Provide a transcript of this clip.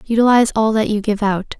Utilize all that you give out.